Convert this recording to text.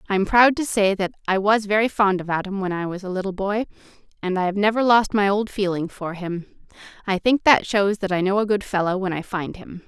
I'm proud to say that I was very fond of Adam when I was a little boy, and I have never lost my old feeling for him. I think that shows that I know a good fellow when I find him.